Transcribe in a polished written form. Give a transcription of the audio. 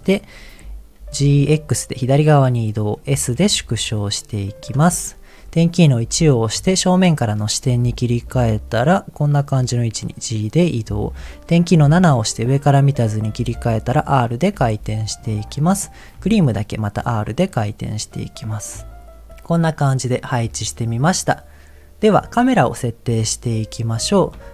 で、GX で左側に移動、S で縮小していきます。点キーの1を押して正面からの視点に切り替えたら、こんな感じの位置に G で移動。点キーの7を押して上から見た図に切り替えたら R で回転していきます。クリームだけまた R で回転していきます。こんな感じで配置してみました。ではカメラを設定していきましょう。